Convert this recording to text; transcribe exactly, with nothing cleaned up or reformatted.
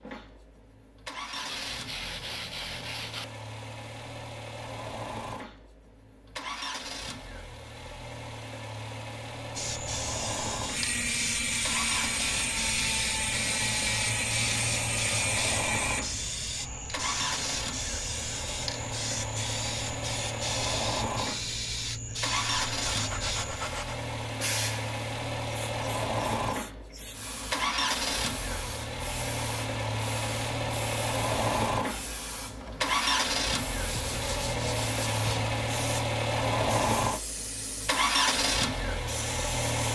(no speech)